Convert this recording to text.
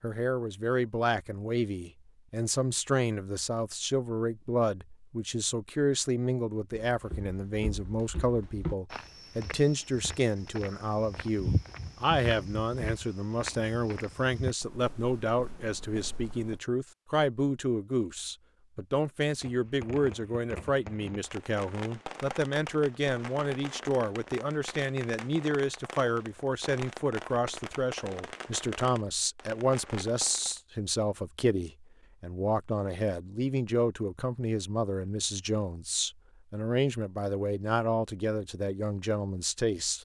Her hair was very black and wavy, and some strain of the South's chivalric blood, which is so curiously mingled with the African in the veins of most colored people, had tinged her skin to an olive hue. "I have none," answered the mustanger with a frankness that left no doubt as to his speaking the truth. "Cry boo to a goose. But don't fancy your big words are going to frighten me, Mr. Calhoun. Let them enter again, one at each door, with the understanding that neither is to fire before setting foot across the threshold." Mr. Thomas at once possessed himself of Kitty and walked on ahead, leaving Joe to accompany his mother and Mrs. Jones, an arrangement, by the way, not altogether to that young gentleman's taste.